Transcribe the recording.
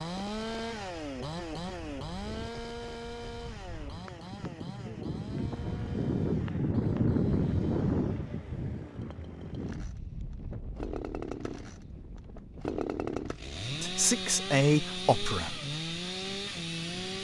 6A Opera.